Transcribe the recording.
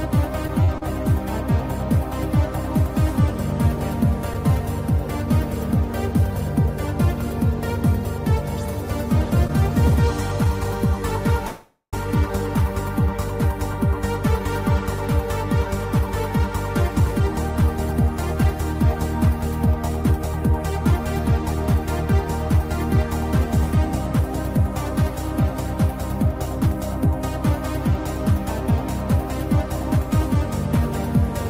(no speech)